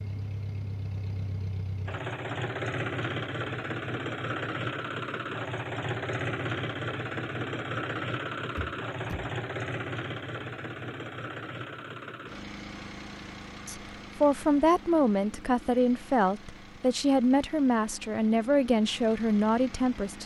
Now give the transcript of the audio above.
For from that moment Catherine felt that she had met her master and never again showed her naughty tempers